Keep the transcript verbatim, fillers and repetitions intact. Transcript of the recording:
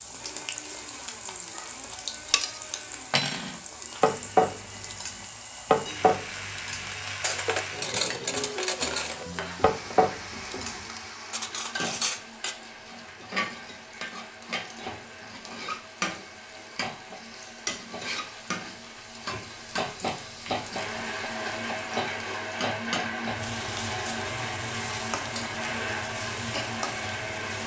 (no speech)